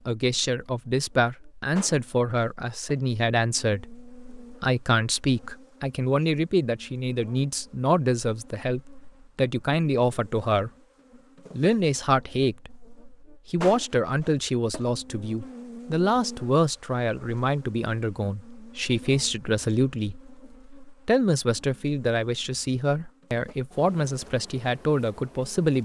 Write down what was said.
a gesture of despair, answered for her as Sydney had answered. "I can't speak. I can only repeat that she neither needs nor deserves the help that you kindly offered to her." Linley's heart ached. He watched her until she was lost to view. The last worst trial remained to be undergone. She faced it resolutely. "Tell Miss Westerfield that I wish to see her, if what Mrs. Presty had told her could possibly